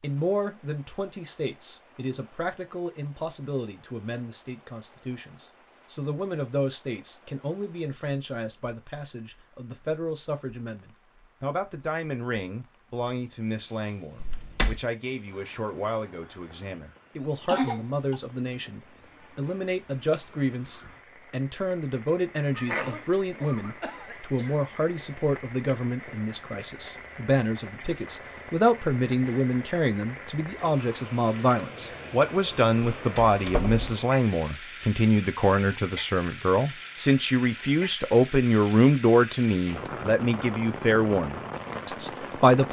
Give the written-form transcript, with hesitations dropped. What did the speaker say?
In more than 20 states, it is a practical impossibility to amend the state constitutions, so the women of those states can only be enfranchised by the passage of the federal suffrage amendment. How about the diamond ring belonging to Miss Langmore, which I gave you a short while ago to examine? It will hearten the mothers of the nation, eliminate a just grievance, and turn the devoted energies of brilliant women to a more hearty support of the government in this crisis, the banners of the pickets, without permitting the women carrying them to be the objects of mob violence. What was done with the body of Mrs. Langmore? Continued the coroner to the servant girl. Since you refuse to open your room door to me, let me give you fair warning. By the